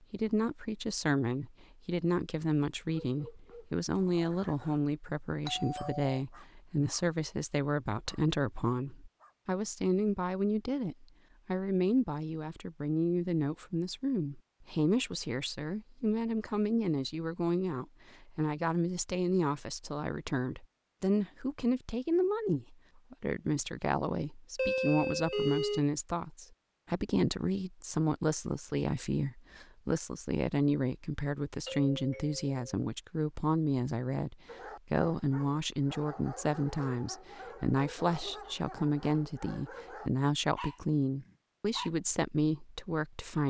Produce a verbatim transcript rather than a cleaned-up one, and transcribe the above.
He did not preach a sermon. He did not give them much reading. It was only a little homely preparation for the day and the services they were about to enter upon. I was standing by when you did it. I remained by you after bringing you the note from this room. Hamish was here, sir. You met him coming in as you were going out, and I got him to stay in the office till I returned. Then who can have taken the money? Uttered Mister Galloway, speaking what was uppermost in his thoughts. I began to read, somewhat listlessly, I fear. Listlessly, at any rate, compared with the strange enthusiasm which grew upon me as I read. Go and wash in Jordan seven times, and thy flesh shall come again to thee, and thou shalt be clean. Wish you would set me to work to find